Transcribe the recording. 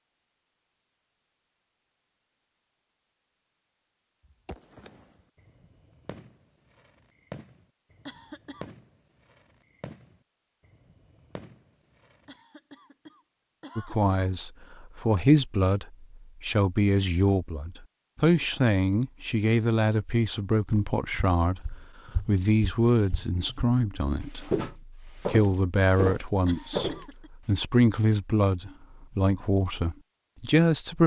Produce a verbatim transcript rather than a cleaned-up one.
requires, for his blood shall be as your blood. So saying, she gave the lad a piece of broken potsherd with these words inscribed on it: kill the bearer at once, and sprinkle his blood like water, just to